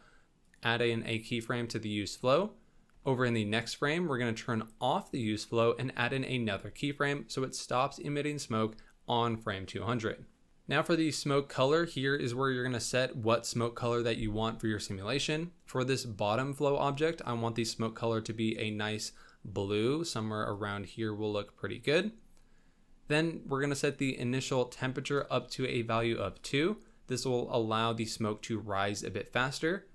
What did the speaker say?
Add in a keyframe to the use flow. Over in the next frame, we're going to turn off the use flow and add in another keyframe so it stops emitting smoke on frame 200. Now for the smoke color, here is where you're going to set what smoke color that you want for your simulation. For this bottom flow object, I want the smoke color to be a nice blue. Somewhere around here will look pretty good. Then we're going to set the initial temperature up to a value of 2. This will allow the smoke to rise a bit faster.